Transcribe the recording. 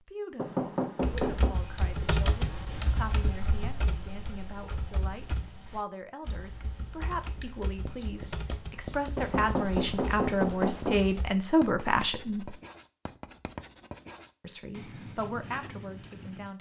Beautiful, beautiful, cried the children, clapping their hands and dancing about with delight, while their elders, perhaps equally pleased, expressed their admiration after a more staid and sober fashion. But were afterward taken down